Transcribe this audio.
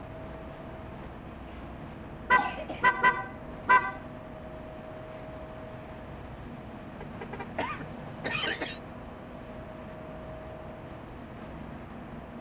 (no speech)